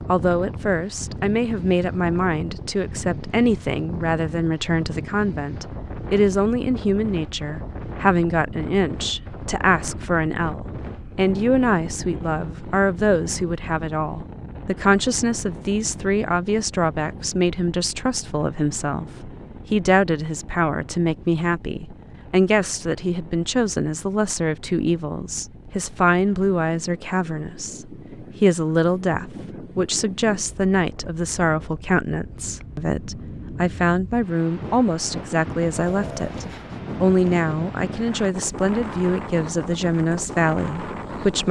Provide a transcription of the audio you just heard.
Although at first I may have made up my mind to accept anything rather than return to the convent, it is only in human nature, having got an inch, to ask for an ell. And you and I, sweet love, are of those who would have it all. The consciousness of these 3 obvious drawbacks made him distrustful of himself. He doubted his power to make me happy, and guessed that he had been chosen as the lesser of 2 evils. His fine blue eyes are cavernous. He is a little deaf, which suggests the knight of the sorrowful countenance. Of it, I found my room almost exactly as I left it, only now I can enjoy the splendid view it gives of the Gemenos Valley, which